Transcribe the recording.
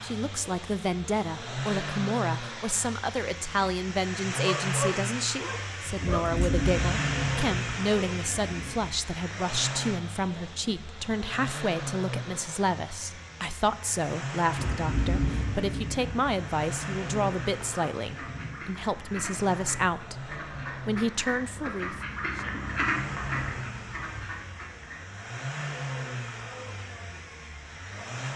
She looks like the Vendetta, or the Camorra, or some other Italian vengeance agency, doesn't she? Said Nora with a giggle. Kemp, noting the sudden flush that had rushed to and from her cheek, turned halfway to look at Mrs. Levis. I thought so, laughed the doctor, but if you take my advice, you will draw the bit slightly, and helped Mrs. Levis out. When he turned for Ruth,